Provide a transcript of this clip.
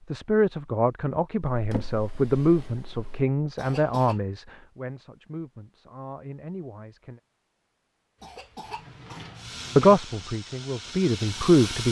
The Spirit of God can occupy himself with the movements of kings and their armies when such movements are in any wise connected. The gospel preaching will speedily prove to be